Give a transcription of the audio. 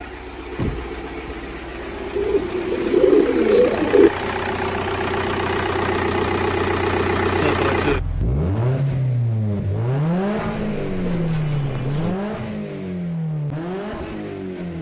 (no speech)